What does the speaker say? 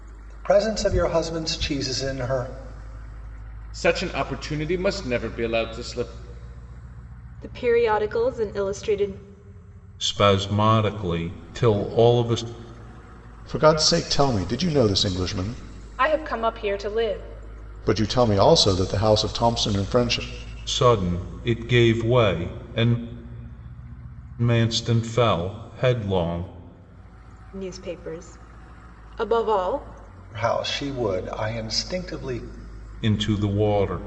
The presence of your husband's cheese is in her. Such an opportunity must never be allowed to slip. The periodicals and illustrated. Spasmodically, till all of us. For God's sake, tell me, did you know this Englishman? I have come up here to live. But you tell me also that the house of Thompson and Friendship. Sudden, it gave way, and Manston fell headlong. Newspapers. Above all. How she would, I instinctively. Into the water.